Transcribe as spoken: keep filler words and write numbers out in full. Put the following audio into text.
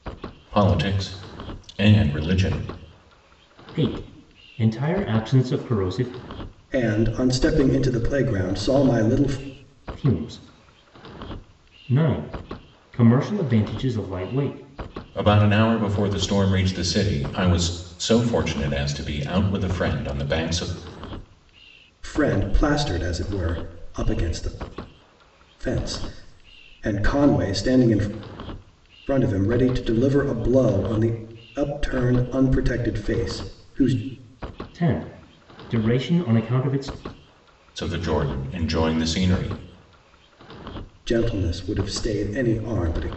politics, and religion. eight. Entire absence of corrosive. And, on stepping into the playground, saw my little fumes. nine. Commercial advantages of lightweight. About an hour before the storm reached the city, I was so fortunate as to be out with a friend on the banks of... Friend plastered, as it were, up against the fence, and Conway standing in front of him ready to deliver a blow on the upturned, unprotected face, whose... ten. Duration on account of its... So the Jordan, enjoying the scenery. Gentleness would have stayed any arm but a